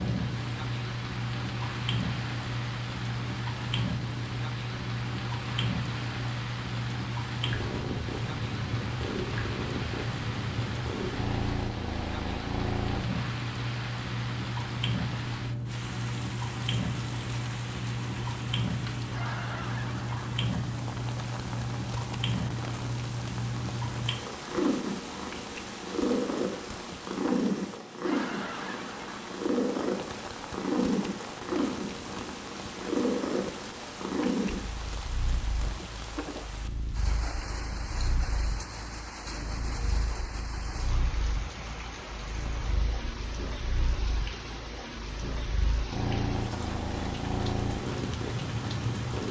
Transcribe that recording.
(no speech)